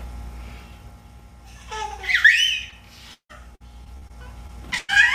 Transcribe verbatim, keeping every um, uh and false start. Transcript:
(no speech)